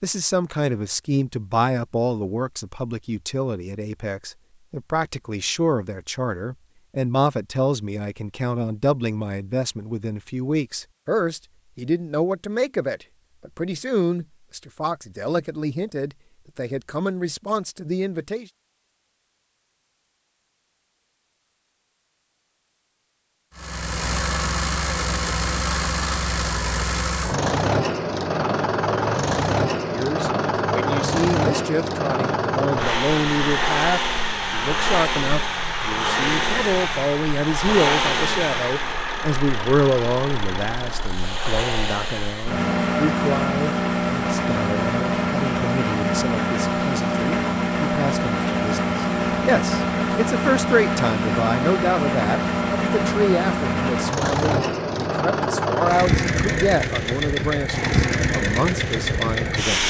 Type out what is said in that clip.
This is some kind of a scheme to buy up all the works of public utility at Apex. They're practically sure of their charter, and Moffat tells me I can count on doubling my investment within a few weeks. First, he didn't know what to make of it, but pretty soon Mr. Fox delicately hinted that they had come in response to the invitation. Mischief trotting along the Lone Eater path. If you look sharp enough, you'll see trouble following at his heels like a shadow. As we whirl along in the vast and flowing bacchanal, we fly and scatter, having permitted himself this pleasantry. He passed on to business. Yes, it's a first-rate time to buy, no doubt of that. Up the tree after him it swaggered. He crept as far out as he could get on one of the branches. A monstrous fine production.